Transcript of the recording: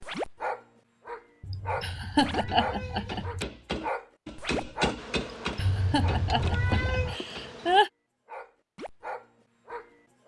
(no speech)